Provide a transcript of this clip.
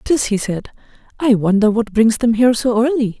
"'Tis," he said. "I wonder what brings them here so early."